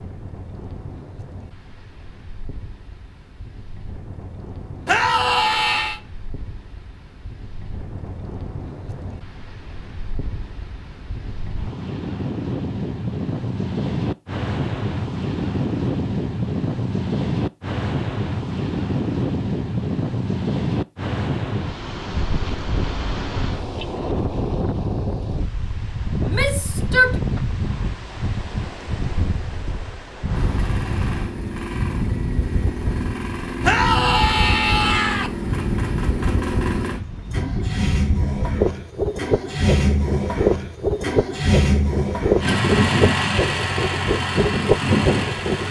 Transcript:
(no speech)